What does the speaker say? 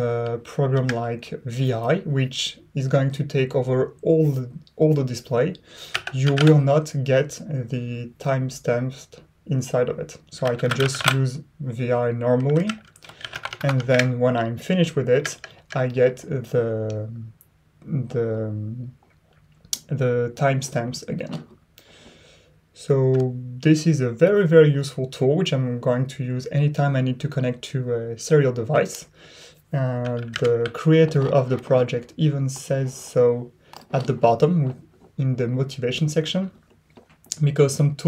a program like VI, which is going to take over all the display, you will not get the timestamps inside of it. So I can just use VI normally, and then when I'm finished with it, I get the timestamps again. So this is a very, very useful tool, which I'm going to use anytime I need to connect to a serial device. The creator of the project even says so at the bottom in the motivation section, because some tools